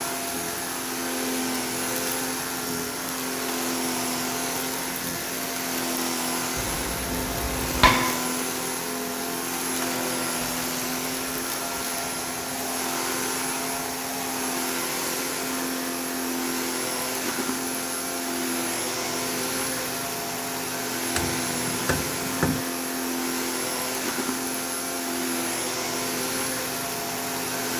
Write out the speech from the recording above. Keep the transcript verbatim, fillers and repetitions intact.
(no speech)